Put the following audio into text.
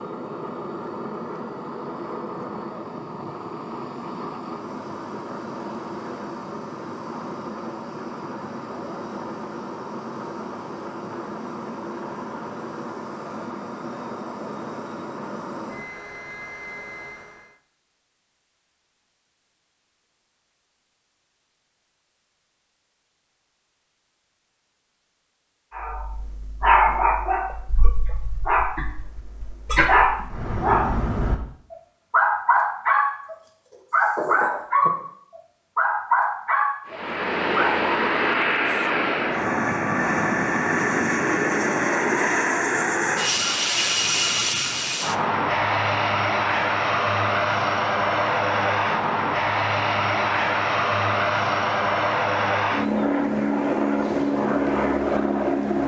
(no speech)